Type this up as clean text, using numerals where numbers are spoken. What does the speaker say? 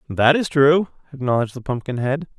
That is true, acknowledged the Pumpkinhead.